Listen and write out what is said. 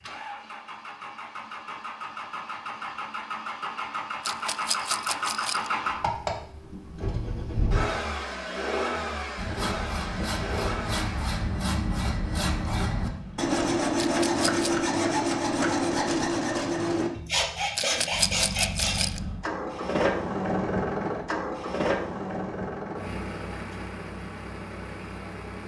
(no speech)